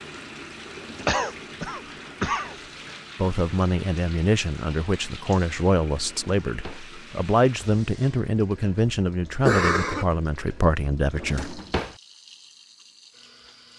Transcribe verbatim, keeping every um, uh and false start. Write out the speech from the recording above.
both of money and ammunition under which the Cornish royalists laboured, obliged them to enter into a convention of neutrality with the parliamentary party in Devonshire.